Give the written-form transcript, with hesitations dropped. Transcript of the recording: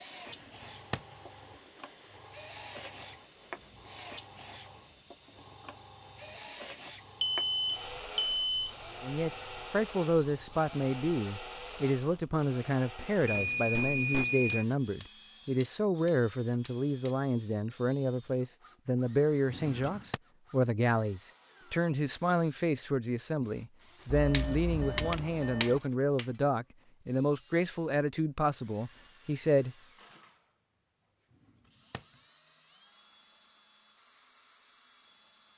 And yet, frightful though this spot may be, it is looked upon as a kind of paradise by the men whose days are numbered. It is so rare for them to leave the lion's den for any other place than the barrier St. Jacques or the galleys. Turned his smiling face towards the assembly, then, leaning with one hand on the oaken rail of the dock, in the most graceful attitude possible, he said,